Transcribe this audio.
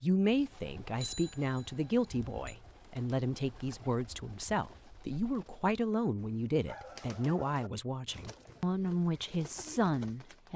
You may think I speak now to the guilty boy, and let him take these words to himself, that you were quite alone when you did it, that no eye was watching. One on which his son